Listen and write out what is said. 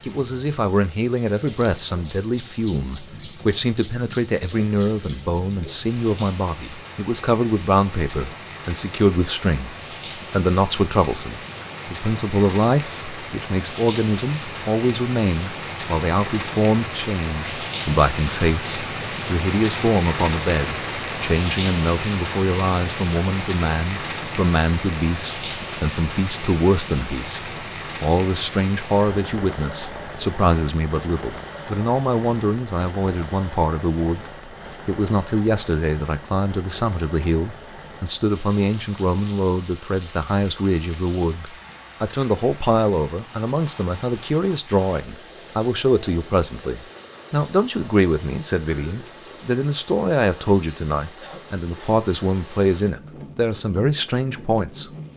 It was as if I were inhaling at every breath some deadly fume, which seemed to penetrate to every nerve and bone and sinew of my body. It was covered with brown paper and secured with string, and the knots were troublesome. The principle of life, which makes organism always remain while the outward form change. The blackened face, the hideous form upon the bed, changing and melting before your eyes from woman to man, from man to beast, and from beast to worse than beast. All this strange horror that you witness surprises me but little. But in all my wanderings I avoided one part of the wood. It was not till yesterday that I climbed to the summit of the hill, and stood upon the ancient Roman road that threads the highest ridge of the wood. I turned the whole pile over, and amongst them I found a curious drawing. I will show it to you presently. Now, don't you agree with me, said Vivien, that in the story I have told you tonight, and in the part this woman plays in it, there are some very strange points?